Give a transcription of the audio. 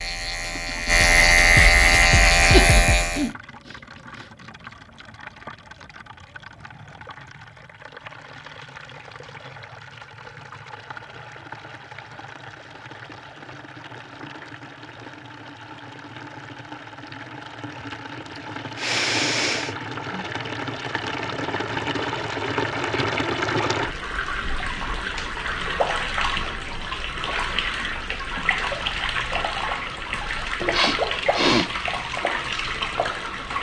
(no speech)